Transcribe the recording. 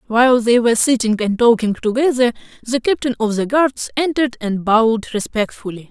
While they were sitting and talking together, the captain of the guards entered and bowed respectfully.